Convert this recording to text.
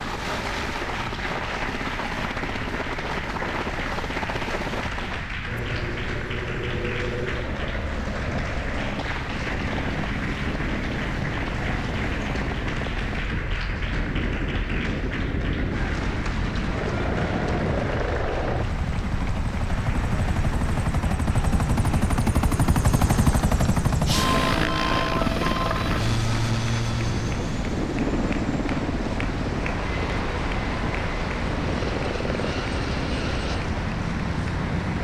(no speech)